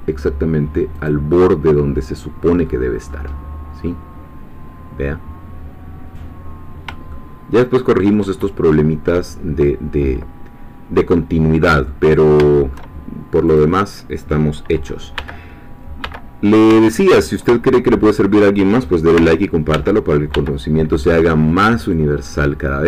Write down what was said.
exactamente al borde donde se supone que debe estar, ¿sí? Vea. Ya después corregimos estos problemitas de continuidad, pero por lo demás estamos hechos. Le decía, si usted cree que le puede servir a alguien más, pues déle like y compártalo para que el conocimiento se haga más universal cada vez.